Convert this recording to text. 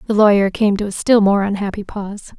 The lawyer came to a still more unhappy pause.